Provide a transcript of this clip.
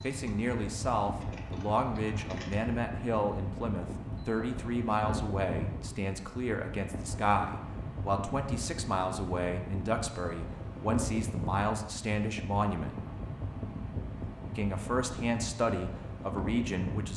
Facing nearly south, the long ridge of Manamet Hill in Plymouth, 33 miles away, stands clear against the sky, while 26 miles away in Duxbury, one sees the Miles Standish Monument. Making a first-hand study of a region which is